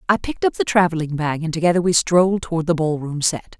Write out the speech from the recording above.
I picked up the traveling bag and together we strolled toward the ballroom set.